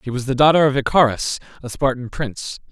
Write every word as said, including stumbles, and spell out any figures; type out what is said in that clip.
He was the daughter of Icarius, a Spartan prince.